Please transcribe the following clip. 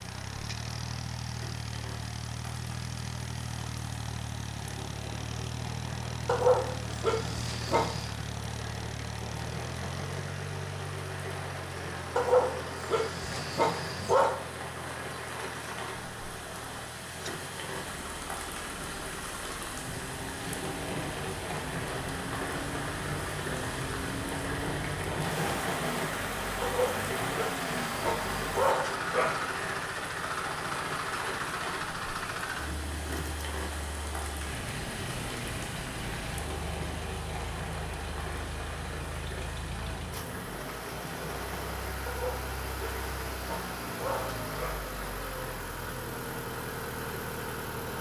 (no speech)